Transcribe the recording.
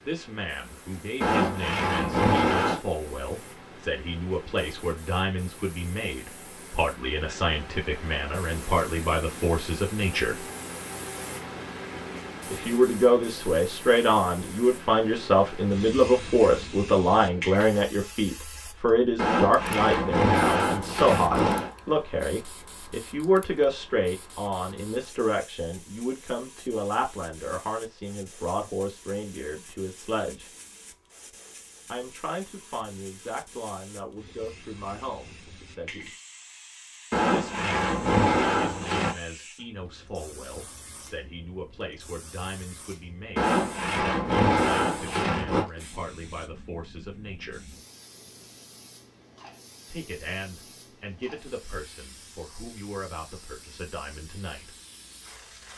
This man, who gave his name as Enos Falwell, said he knew a place where diamonds could be made, partly in a scientific manner and partly by the forces of nature. If you were to go this way, straight on, you would find yourself in the middle of a forest with a lion glaring at your feet, for it is dark night there now, and so hot. Look, Harry, if you were to go straight on in this direction, you would come to a Laplander harnessing his broad-horsed reindeer to his sledge. I am trying to find the exact line that would go through my home, said he. This man, whose name as Enos Falwell, said he knew a place where diamonds could be made, partly in a scientific manner and partly by the forces of nature. Take it and give it to the person for whom you are about to purchase a diamond tonight.